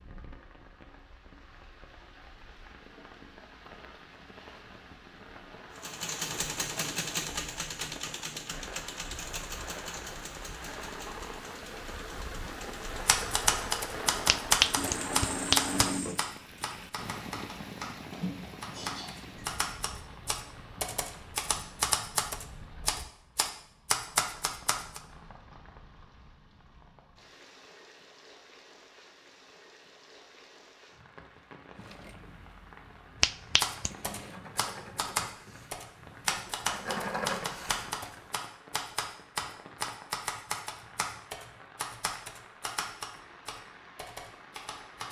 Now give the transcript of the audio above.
(no speech)